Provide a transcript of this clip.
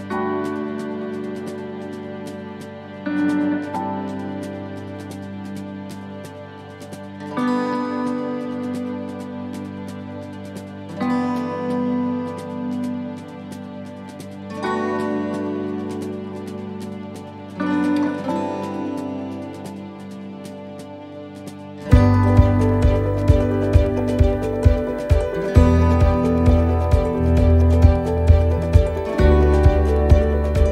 (no speech)